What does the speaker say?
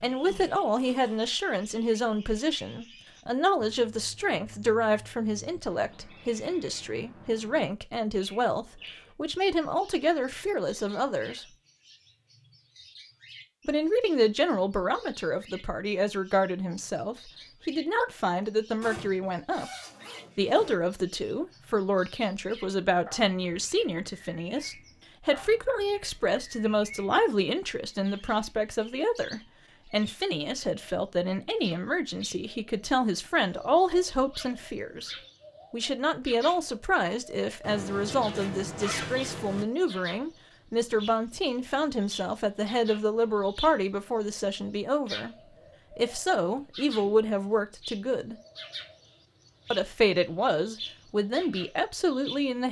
and with it all he had an assurance in his own position, a knowledge of the strength derived from his intellect, his industry, his rank, and his wealth, which made him altogether fearless of others. But in reading the general barometer of the party as regarded himself, he did not find that the mercury went up. The elder of the two, for Lord Cantrip was about 10 years senior to Phineas, had frequently expressed the most lively interest in the prospects of the other, and Phineas had felt that in any emergency he could tell his friend all his hopes and fears. We should not be at all surprised if, as the result of this disgraceful maneuvering, Mr. Bonteen found himself at the head of the Liberal party before the session be over. If so, evil would have worked to good. What a fate it was, would then be absolutely in the